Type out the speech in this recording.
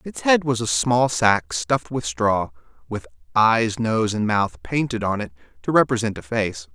Its head was a small sack stuffed with straw, with eyes, nose, and mouth painted on it to represent a face.